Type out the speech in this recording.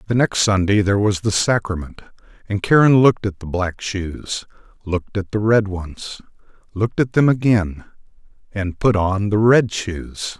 The next Sunday there was the sacrament, and Karen looked at the black shoes, looked at the red ones, looked at them again, and put on the red shoes.